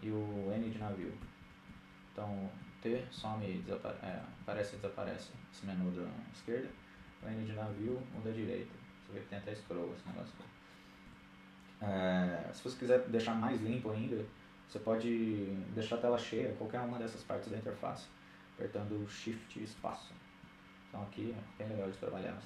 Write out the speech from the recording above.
e o N de navio. Então T some e aparece e desaparece esse menu da esquerda, o N de navio o da direita. Você vê que tem até scroll esse negócio aqui. Se você quiser deixar mais limpo ainda, você pode deixar a tela cheia, qualquer uma dessas partes da interface, apertando Shift e espaço. Então aqui é bem legal de trabalhar.